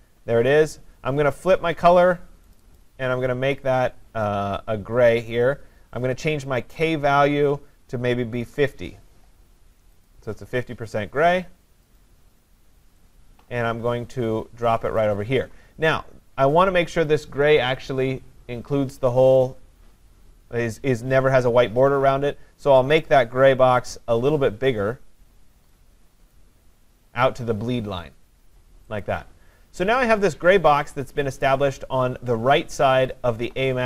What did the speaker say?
There it is. I'm going to flip my color, and I'm going to make that a gray here. I'm going to change my K value to maybe be 50. So it's a 50% gray. And I'm going to drop it right over here. Now, I want to make sure this gray actually includes the whole, never has a white border around it. So I'll make that gray box a little bit bigger out to the bleed line, like that. So now I have this gray box that's been established on the right side of the A